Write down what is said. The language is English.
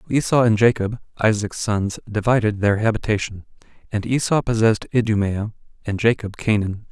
Esau and Jacob, Isaac's sons, divided their habitation. And Esau possessed Idumea, and Jacob Canaan.